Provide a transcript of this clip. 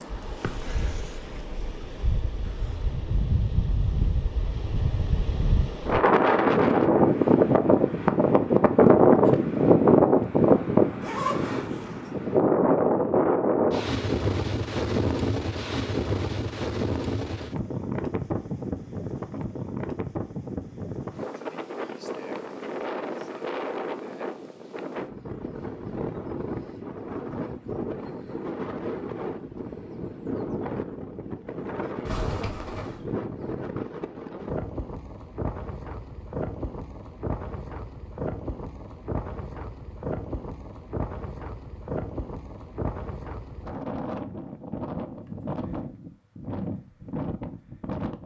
(no speech)